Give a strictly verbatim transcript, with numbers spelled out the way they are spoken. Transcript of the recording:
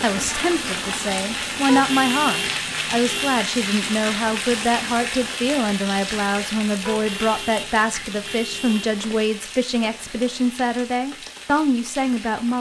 I was tempted to say, why not my heart? I was glad she didn't know how good that heart did feel under my blouse when the boy brought that basket of fish from Judge Wade's fishing expedition Saturday. The song you sang about Mom